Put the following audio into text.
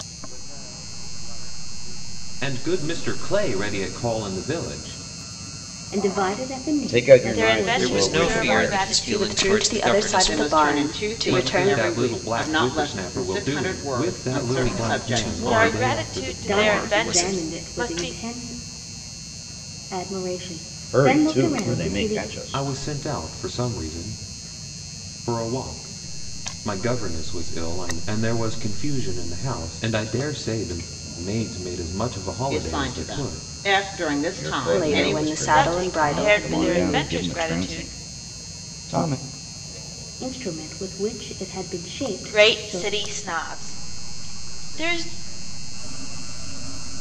And good Mr. Clay ready a call in the village. And divided at the knee. Take out your knife. There was no fear that his feelings towards the other side of the barn to return every week of not less than 600 words concerning subjects. Our gratitude to their invention must be admiration. Hurry, too, or they may catch us. I was sent out, for some reason, for a walk. My governess was ill, and there was confusion in the house, and I dare say the maids made as much of a holiday as they could. If during this time, later when the saddle and bridle had been their inventor's gratitude. Tommy. Instrument with which it had been shaped. Great city snobs. There's